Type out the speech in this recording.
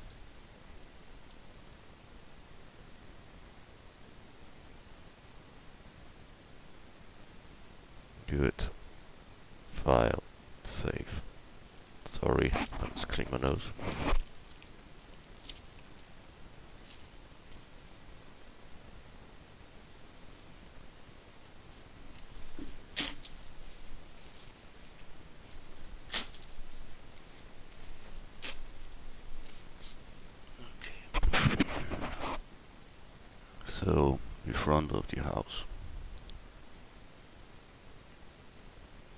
Good. File. Save. Sorry, I just clean my nose. So, in front of the house.